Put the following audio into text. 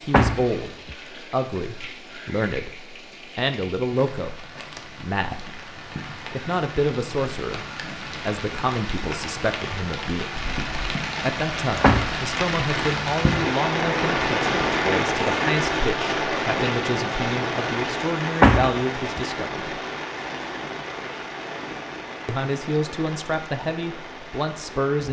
He was old, ugly, learned, and a little loco, mad, if not a bit of a sorcerer, as the common people suspected him of being. At that time, Nostromo had been already long enough in the country to raise to the highest pitch Captain Mitchell's opinion of the extraordinary value of his discovery. Behind his heels to unstrap the heavy, blunt spurs